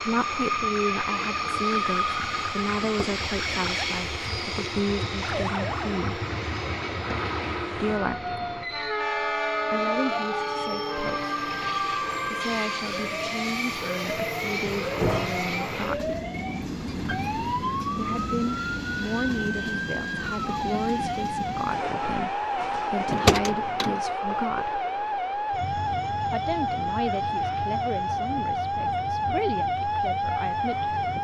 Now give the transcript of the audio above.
Not quite believe I had seen a ghost, but neither was I quite satisfied that the news was getting cleaner. Dear Lark, I write in haste to say post. To say I shall be detained in time a few days earlier than I thought. There had been more need of his veil to hide the glorious face of God from him than to hide his from God. I don't deny that he is clever in some respects, brilliantly clever, I admit.